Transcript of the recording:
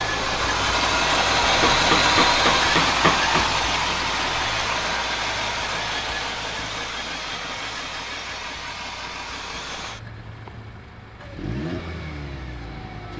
(no speech)